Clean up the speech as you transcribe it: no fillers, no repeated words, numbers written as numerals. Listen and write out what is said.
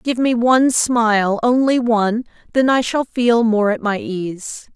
Give me one smile, only one, then I shall feel more at my ease.